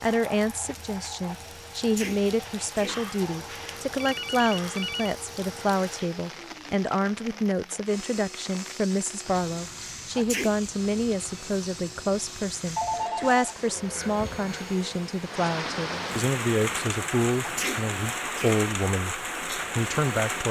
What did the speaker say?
At her aunt's suggestion, she had made it her special duty to collect flowers and plants for the flower table, and armed with notes of introduction from Mrs. Barlow, she had gone to many a supposedly close person to ask for some small contribution to the flower table. Presented the eggs as a fool and a weak old woman, who turned back toward